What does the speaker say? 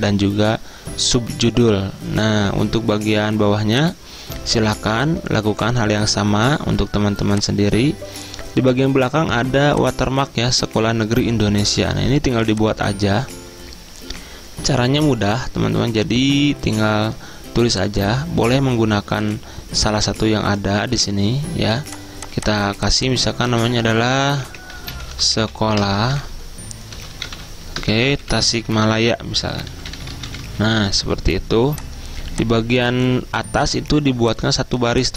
dan juga subjudul. Nah, untuk bagian bawahnya silakan lakukan hal yang sama untuk teman-teman sendiri. Di bagian belakang ada watermark ya, Sekolah Negeri Indonesia. Nah, ini tinggal dibuat aja. Caranya mudah teman-teman, jadi tinggal tulis aja. Boleh menggunakan salah satu yang ada di sini ya. Kita kasih misalkan namanya adalah sekolah Tasikmalaya misalkan. Nah, seperti itu. Di bagian atas itu dibuatkan satu baris